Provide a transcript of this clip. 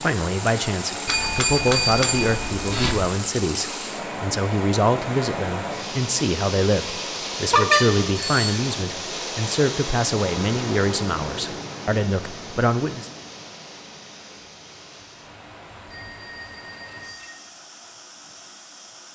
Finally, by chance, Popopo thought of the earth people who dwell in cities, and so he resolved to visit them and see how they lived. This would surely be fine amusement, and serve to pass away many wearisome hours. Started Nook, but on witness.